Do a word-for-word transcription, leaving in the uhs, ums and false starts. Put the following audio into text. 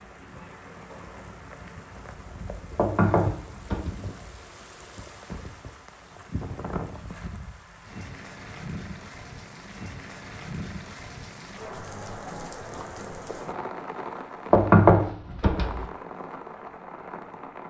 (no speech)